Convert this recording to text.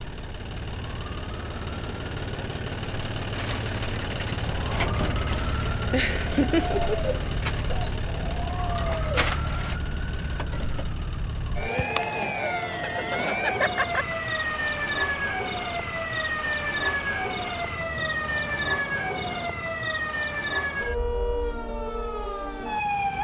(no speech)